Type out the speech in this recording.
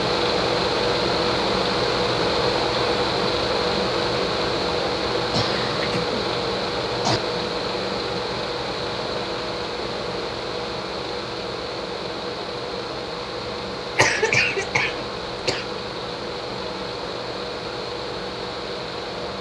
(no speech)